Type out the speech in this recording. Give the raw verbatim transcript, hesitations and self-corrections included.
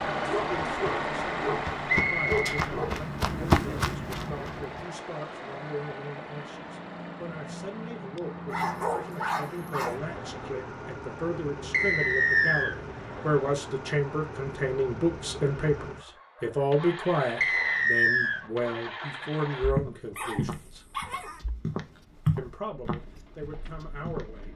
When I suddenly awoke with the impression of having been latched again at the further extremity of the gallery, where was the chamber containing books and papers. If all be quiet, then, well, you form your own conclusions. Improbable they would come our way,